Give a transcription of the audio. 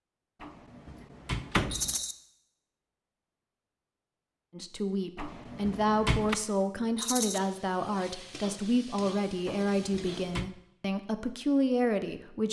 To weep, and thou, poor soul, kind-hearted as thou art, dost weep already ere I do begin. A peculiarity which